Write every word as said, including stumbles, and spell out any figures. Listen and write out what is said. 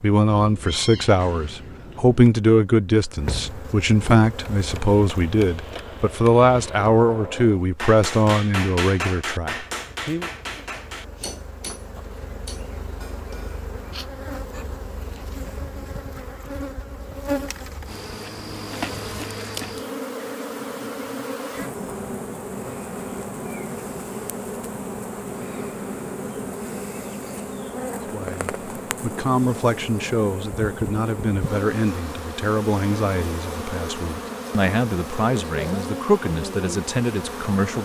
We went on for six hours, hoping to do a good distance, which in fact, I suppose we did. But for the last hour or two, we pressed on into a regular track. But calm reflection shows that there could not have been a better ending to the terrible anxieties of the past week. I had to the prize ring is the crookedness that has attended its commercial